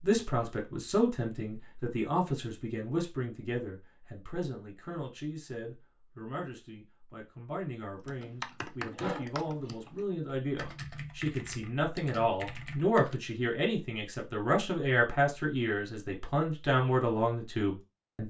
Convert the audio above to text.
This prospect was so tempting that the officers began whispering together, and presently Colonel Cheese said, "Your Majesty, by combining our brains, we have just evolved the most brilliant idea." She could see nothing at all, nor could she hear anything except the rush of air past her ears as they plunged downward along the tube.